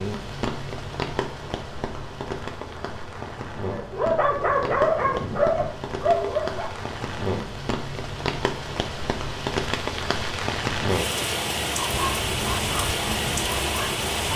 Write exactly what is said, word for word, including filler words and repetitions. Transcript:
(no speech)